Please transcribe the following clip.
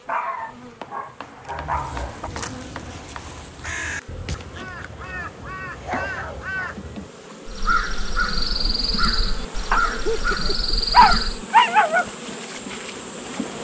(no speech)